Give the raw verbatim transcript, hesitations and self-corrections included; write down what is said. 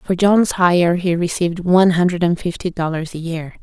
For John's hire, he received one hundred fifty dollars a year.